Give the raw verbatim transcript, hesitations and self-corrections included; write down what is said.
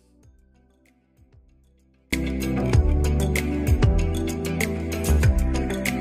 (no speech)